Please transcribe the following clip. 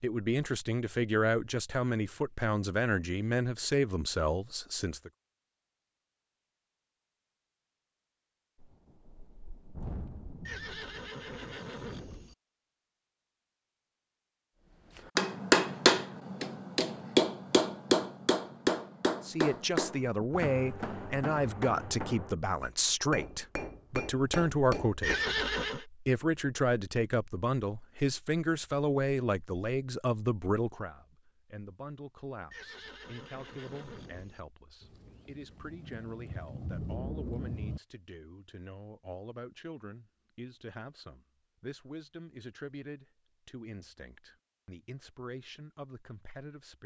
It would be interesting to figure out just how many foot-pounds of energy men have saved themselves since the see it just the other way, and I've got to keep the balance straight. But to return to our quotation. If Richard tried to take up the bundle, his fingers fell away like the legs of the brittle crab, and the bundle collapsed, incalculable and helpless. It is pretty generally held that all a woman needs to do to know all about children is to have some. This wisdom is attributed to instinct, the inspiration of the competitive spirit.